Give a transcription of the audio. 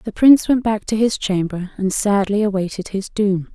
The prince went back to his chamber and sadly awaited his doom.